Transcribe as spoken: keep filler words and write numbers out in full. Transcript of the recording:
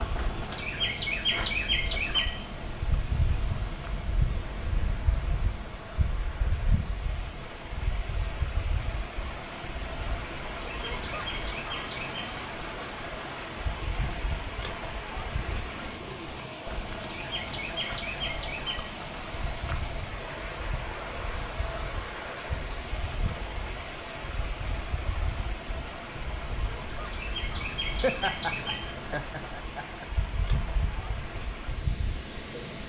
(no speech)